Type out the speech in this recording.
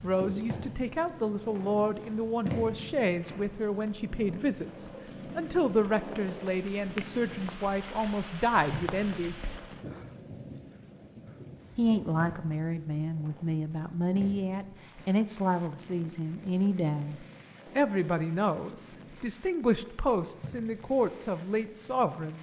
Rose used to take out the little lord in the one-horse chaise with her when she paid visits, until the rector's lady and the surgeon's wife almost died with envy. He ain't like a married man with me about money yet, and it's liable to seize him any day. Everybody knows. Distinguished posts in the courts of late sovereigns.